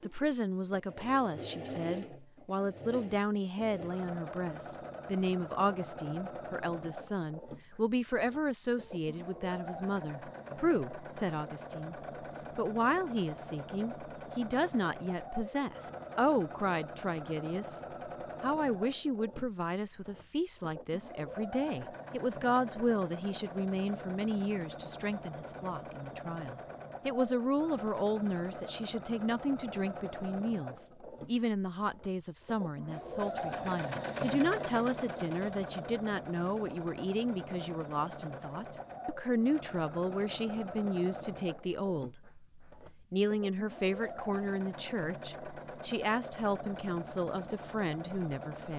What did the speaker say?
The prison was like a palace, she said, while its little downy head lay on her breast. The name of Augustine, her eldest son, will be forever associated with that of his mother. True, said Augustine, but while he is seeking, he does not yet possess. Oh, cried Trigetius, how I wish you would provide us with a feast like this every day. It was God's will that he should remain for many years to strengthen his flock in the trial. It was a rule of her old nurse that she should take nothing to drink between meals, even in the hot days of summer in that sultry climate. Did you not tell us at dinner that you did not know what you were eating because you were lost in thought? Took her new trouble where she had been used to take the old. Kneeling in her favorite corner in the church, she asked help and counsel of the friend who never failed.